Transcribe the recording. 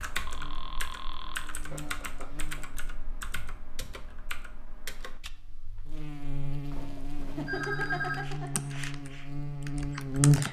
(no speech)